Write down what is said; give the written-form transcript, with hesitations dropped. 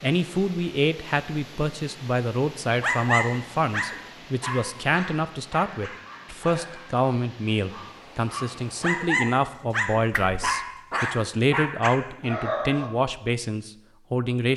Any food we ate had to be purchased by the roadside from our own funds, which was scant enough to start with. First government meal, consisting simply enough of boiled rice, which was ladled out into tin wash basins holding